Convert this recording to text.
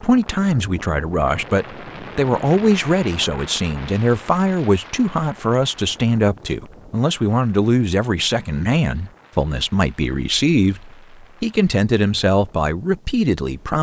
20 times we tried to rush, but they were always ready, so it seemed, and their fire was too hot for us to stand up to, unless we wanted to lose every second man. Fullness might be received. He contented himself by repeatedly promising